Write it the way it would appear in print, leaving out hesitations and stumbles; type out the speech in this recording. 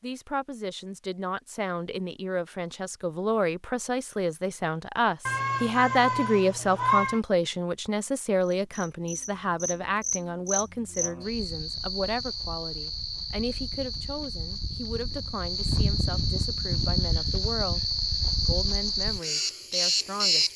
These propositions did not sound in the ear of Francesco Valori precisely as they sound to us. He had that degree of self-contemplation which necessarily accompanies the habit of acting on well-considered reasons of whatever quality, and if he could have chosen, he would have declined to see himself disapproved by men of the world. Gold men's memories, they are strongest